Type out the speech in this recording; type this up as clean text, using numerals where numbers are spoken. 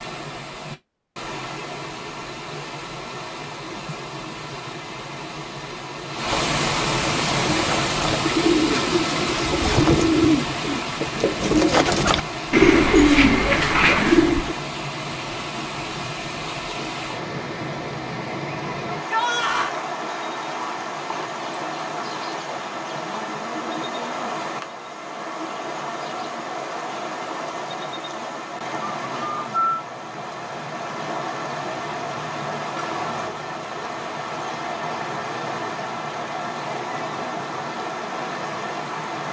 (no speech)